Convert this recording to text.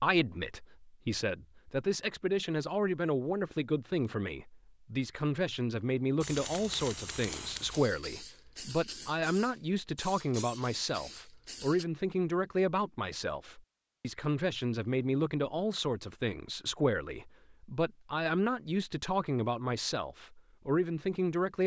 "I admit," he said, "that this expedition has already been a wonderfully good thing for me. These confessions have made me look into all sorts of things squarely. But I'm not used to talking about myself, or even thinking directly about myself. These confessions have made me look into all sorts of things squarely. But I'm not used to talking about myself, or even thinking directly